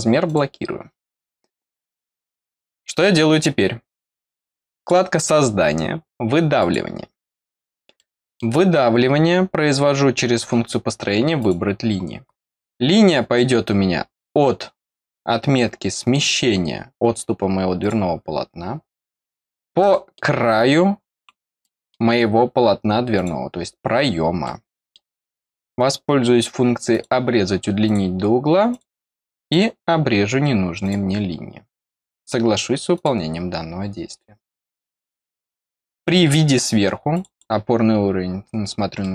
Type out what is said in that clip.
Размер блокирую. Что я делаю теперь? Вкладка «Создание», «Выдавливание». Выдавливание произвожу через функцию построения «Выбрать линии». Линия пойдет у меня от отметки смещения отступа моего дверного полотна по краю моего полотна дверного, то есть проема. Воспользуюсь функцией «Обрезать, удлинить до угла» и обрежу ненужные мне линии. Соглашусь с выполнением данного действия. При виде сверху опорный уровень смотрю